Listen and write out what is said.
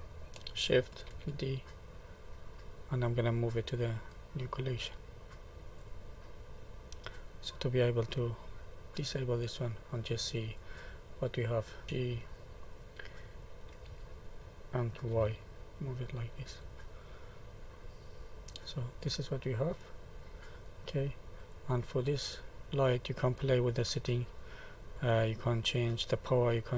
Shift D, and I'm gonna move it to the new collection. So to be able to disable this one and just see what we have, G and Y, move it like this. So this is what we have. Okay, and for this light you can play with the setting. You can change the power, you can